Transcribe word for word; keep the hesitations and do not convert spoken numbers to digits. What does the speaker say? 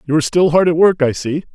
You're still hard at work, I see.